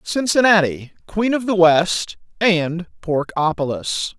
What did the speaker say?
Cincinnati, Queen of the West, and Porkopolis.